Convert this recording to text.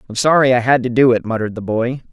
"I'm sorry I had to do it," muttered the boy.